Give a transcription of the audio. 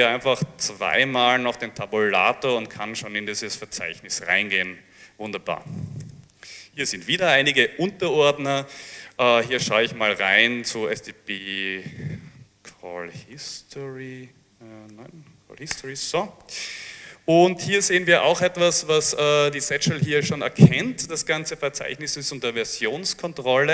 Einfach zweimal noch den Tabulator und kann schon in dieses Verzeichnis reingehen. Wunderbar. Hier sind wieder einige Unterordner. Hier schaue ich mal rein zu SDP Call History. Call History, so. Und hier sehen wir auch etwas, was die Satchel hier schon erkennt. Das ganze Verzeichnis ist unter Versionskontrolle.